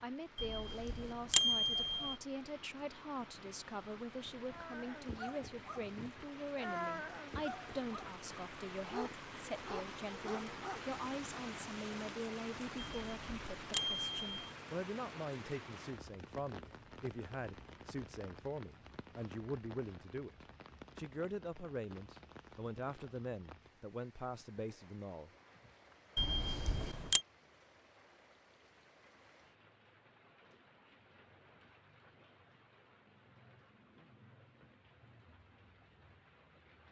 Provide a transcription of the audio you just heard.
I met the old lady last night at a party, and I tried hard to discover whether she were coming to you as your friend or your enemy. I don't ask after your health, said the old gentleman. Your eyes answer me, my dear lady, before I can put the question. Well, I do not mind taking soothsaying from you, if you had soothsaying for me, and you would be willing to do it. She girded up her raiment, and went after the men that went past the base of the knoll.